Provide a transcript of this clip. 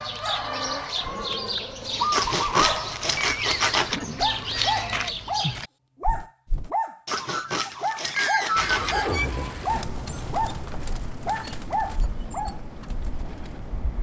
(no speech)